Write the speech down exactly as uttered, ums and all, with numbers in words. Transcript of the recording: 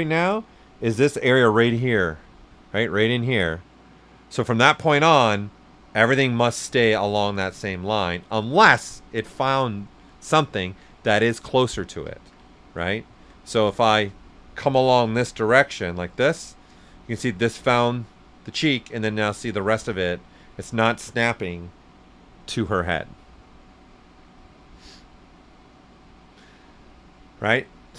now is this area right here, right, right in here. So from that point on, everything must stay along that same line unless it found something that is closer to it, right? So if I come along this direction like this, you can see this found the cheek, and then now see the rest of it, it's not snapping to her head, right?